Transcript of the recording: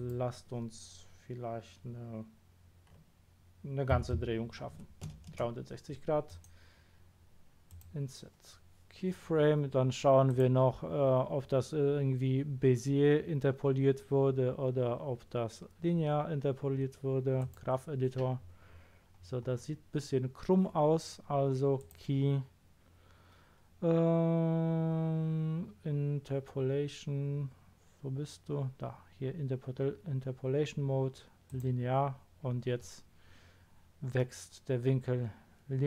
Lasst uns vielleicht eine ganze Drehung schaffen. 360 Grad. Insert Keyframe. Dann schauen wir noch, ob das irgendwie Bezier interpoliert wurde oder ob das linear interpoliert wurde. Graph Editor. So, das sieht ein bisschen krumm aus. Also Key Interpolation. Wo bist du? Da, hier Interpolation Mode, linear, und jetzt wächst der Winkel